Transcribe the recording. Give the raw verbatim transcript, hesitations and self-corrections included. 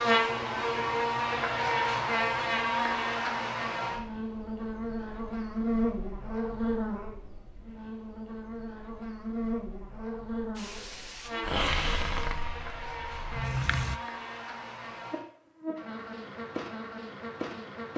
(no speech)